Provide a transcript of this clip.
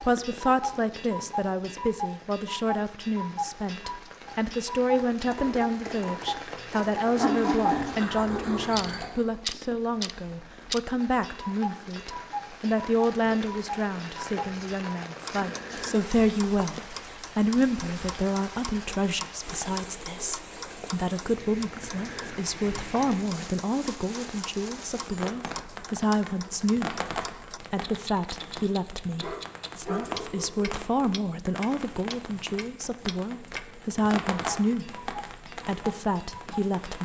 'Twas with thoughts like this that I was busy while the short afternoon was spent, and the story went up and down the village how that Elzevir Block and John Trenchard, who left so long ago, were come back to Moonfleet, and that the old lander was drowned saving the young man's life. So fare you well, and remember that there are other treasures besides this, and that a good woman's life is worth far more than all the gold and jewels of the world, as I once knew. And with that he left me. His life is worth far more than all the gold and jewels of the world, as I once knew. And with that he left me.